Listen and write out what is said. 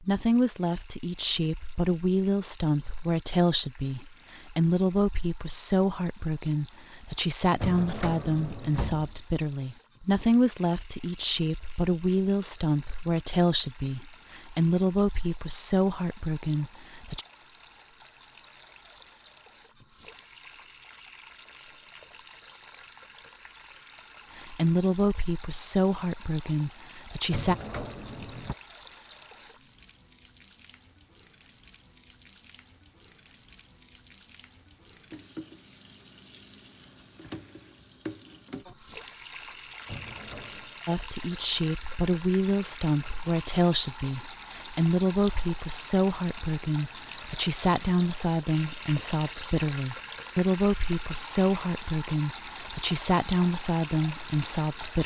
Nothing was left to each sheep but a wee little stump where a tail should be, and Little Bo Peep was so heartbroken that she sat down beside them and sobbed bitterly. Nothing was left to each sheep but a wee little stump where a tail should be, and Little Bo Peep was so heartbroken that she sat left to each sheep but a wee little stump where a tail should be, and Little Bo Peep was so heartbroken that she sat down beside them and sobbed bitterly. Little Bo Peep was so heartbroken that she sat down beside them and sobbed bitterly.